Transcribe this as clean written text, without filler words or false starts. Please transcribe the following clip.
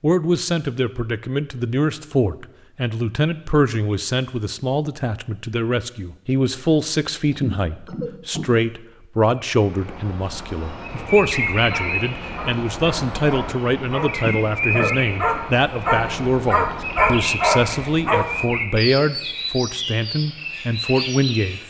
Word was sent of their predicament to the nearest fort, and Lieutenant Pershing was sent with a small detachment to their rescue. He was full 6 feet in height, straight, broad-shouldered, and muscular. Of course he graduated, and was thus entitled to write another title after his name, that of Bachelor of Arts. He was successively at Fort Bayard, Fort Stanton, and Fort Wingate.